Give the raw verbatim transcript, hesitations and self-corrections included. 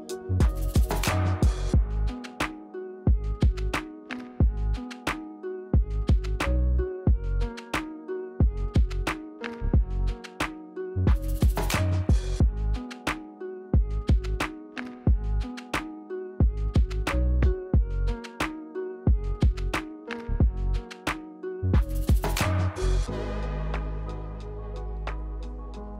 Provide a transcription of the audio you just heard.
(no speech)